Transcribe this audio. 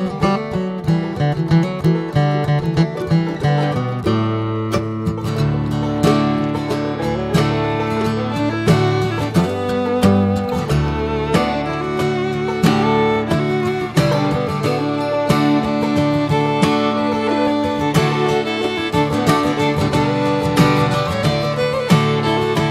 (no speech)